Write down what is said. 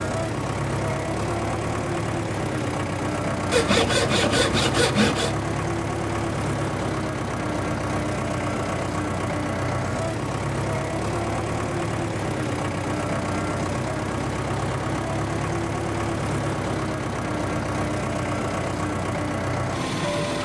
(no speech)